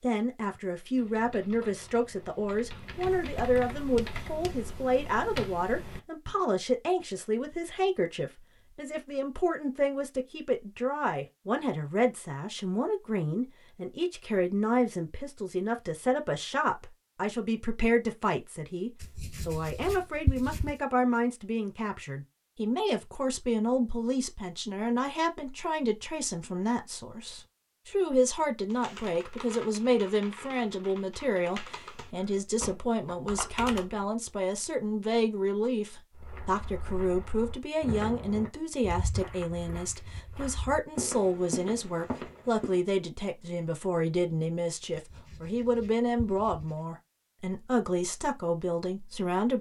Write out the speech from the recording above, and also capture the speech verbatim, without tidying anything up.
Then, after a few rapid nervous strokes at the oars, one or the other of them would pull his blade out of the water and polish it anxiously with his handkerchief, as if the important thing was to keep it dry. One had a red sash and one a green, and each carried knives and pistols enough to set up a shop. "I shall be prepared to fight," said he, "so I am afraid we must make up our minds to being captured." "He may, of course, be an old police pensioner, and I have been trying to trace him from that source. True, his heart did not break, because it was made of infrangible material, and his disappointment was counterbalanced by a certain vague relief." Doctor Carew proved to be a young and enthusiastic alienist, whose heart and soul was in his work. Luckily they detected him before he did any mischief, or he would have been in Broadmoor. An ugly stucco building, surrounded